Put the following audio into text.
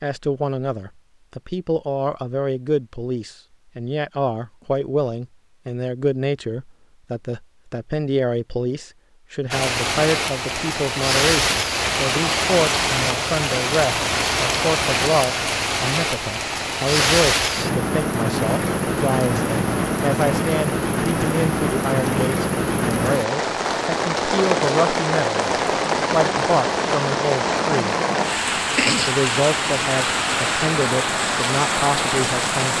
as to one another. The people are a very good police, and yet are quite willing, in their good nature, that the stipendiary police should have the credit of the people's moderation, for these courts and their Sunday rest are courts of love omnipotent. I rejoice to think myself, as I stand peeping into the iron gates and rails, I can feel the rusty metal, like bark from an old tree. The results that have attended it could not possibly have come